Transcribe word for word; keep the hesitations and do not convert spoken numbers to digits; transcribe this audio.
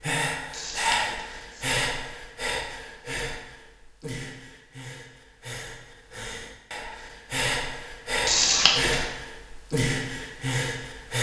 (no speech)